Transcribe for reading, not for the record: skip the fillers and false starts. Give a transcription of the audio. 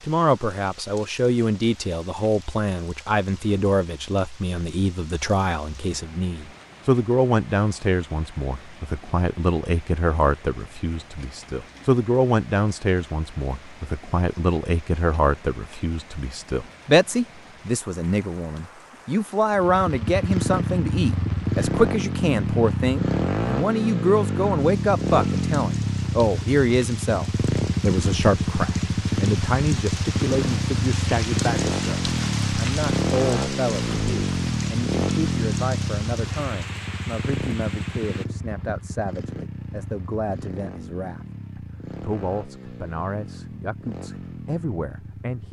Tomorrow, perhaps, I will show you in detail the whole plan which Ivan Theodorovich left me on the eve of the trial in case of need. So the girl went downstairs once more, with a quiet little ache at her heart that refused to be still. Betsy, this was a nigger woman. You fly around to get him something to eat, as quick as you can, poor thing. And one of you girls go and wake up Buck and tell him. Oh, here he is himself. There was a sharp crack, and a tiny gesticulating figure staggered back at her. I'm not an old fellow for you, and you can keep your advice for another time. Mavriky Mavrikyevich snapped out savagely, as though glad to vent his wrath. Tobolsk, Benares, Yakutsk, everywhere, and